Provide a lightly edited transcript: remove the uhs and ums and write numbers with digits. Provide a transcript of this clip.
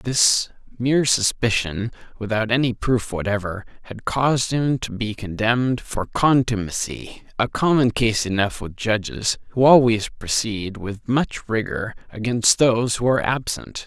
This mere suspicion, without any proof whatever, had caused him to be condemned for contumacy, a common case enough with judges, who always proceed with much rigour against those who are absent.